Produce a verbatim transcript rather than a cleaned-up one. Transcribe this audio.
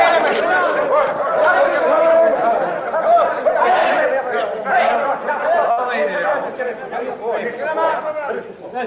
(no speech)